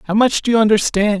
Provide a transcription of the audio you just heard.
How much do you understand?